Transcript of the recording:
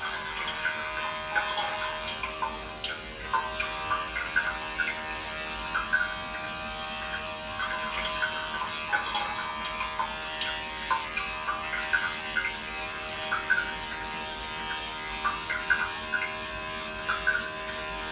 (no speech)